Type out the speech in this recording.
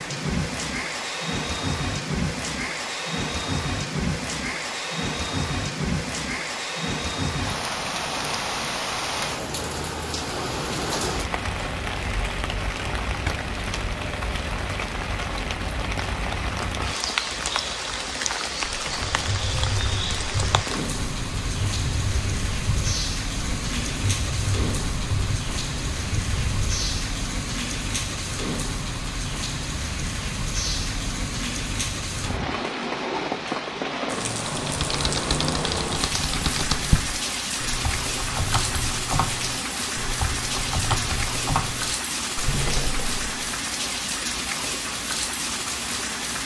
(no speech)